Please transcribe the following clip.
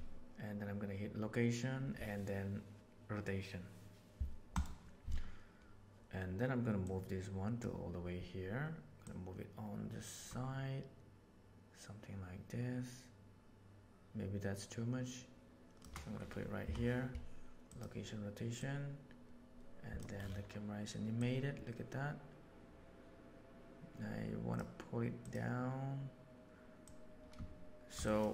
and then I'm gonna hit location and then rotation, and then I'm gonna move this one to all the way here. I'm gonna move it on this side, something like this. Maybe that's too much, so I'm gonna put it right here, location, rotation, and then the camera is animated. Look at that. I want to pull it down. So